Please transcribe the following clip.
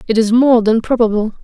It is more than probable